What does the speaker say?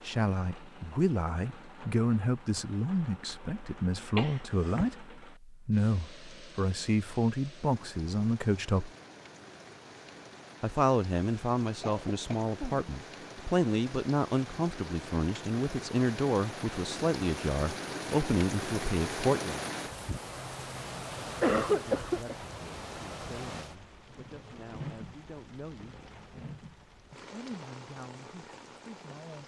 Will I go and help this long-expected Miss Flora to alight? No, for I see 40 boxes on the coach top. I followed him and found myself in a small apartment, plainly but not uncomfortably furnished, and with its inner door, which was slightly ajar, opening into a paved courtyard. But just now, as we don't know you, anyone down who's my aunt.